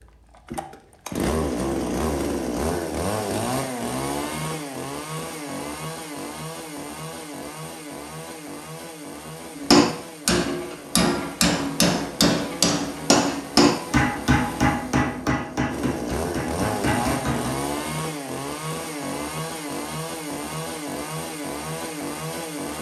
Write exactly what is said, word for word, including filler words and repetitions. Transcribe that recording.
(no speech)